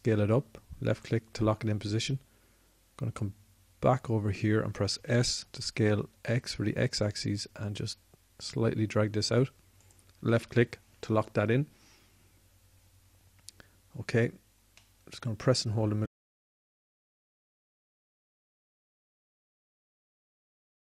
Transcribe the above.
scale it up, left click to lock it in position. I'm going to come back over here and press S to scale X for the X axis and just slightly drag this out. Left click to lock that in. Okay, I'm just going to press and hold a minute.